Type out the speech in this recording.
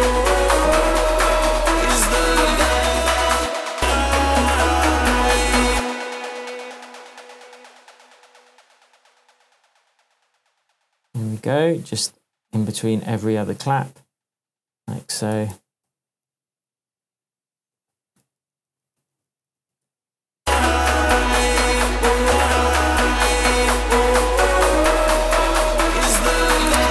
There we go, just in between every other clap, like so.